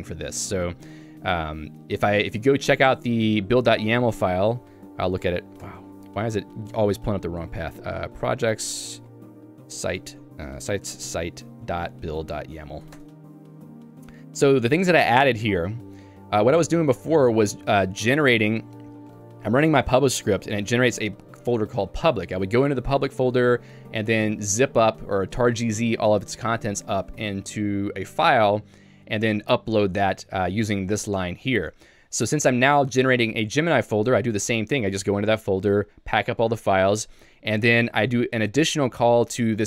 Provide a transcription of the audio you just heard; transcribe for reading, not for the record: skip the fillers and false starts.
for this. So if you go check out the build.yaml file, I'll look at it. Wow, why is it always pulling up the wrong path? Projects site.build.yaml. So the things that I added here, what I was doing before was generating. I'm running my publish script and it generates a folder called public. I would go into the public folder and then zip up or tar.gz all of its contents up into a file and then upload that using this line here. So since I'm now generating a Gemini folder, I do the same thing. I just go into that folder, pack up all the files, and then I do an additional call to this